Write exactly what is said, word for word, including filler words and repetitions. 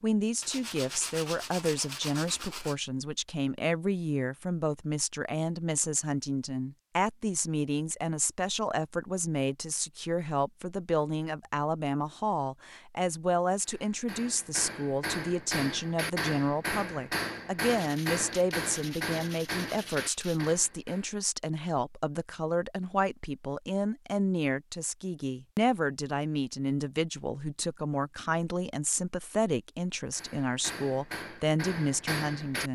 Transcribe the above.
Between these two gifts there were others of generous proportions which came every year from both Mister and Missus Huntington. At these meetings an especial effort was made to secure help for the building of Alabama Hall, as well as to introduce the school to the attention of the general public. Again, Miss Davidson began making efforts to enlist the interest and help of the colored and white people in and near Tuskegee. Never did I meet an individual who took a more kindly and sympathetic interest in our school than did Mister Huntington.